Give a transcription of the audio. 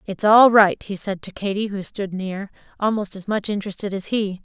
"It's all right," he said to Katy, who stood near, almost as much interested as he.